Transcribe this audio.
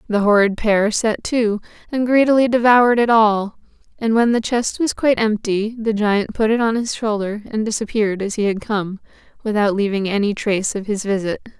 The horrid pair set to, and greedily devoured it all, and when the chest was quite empty, the giant put it on his shoulder and disappeared as he had come, without leaving any trace of his visit.